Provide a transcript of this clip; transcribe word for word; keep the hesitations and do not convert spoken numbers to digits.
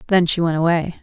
Then she went away.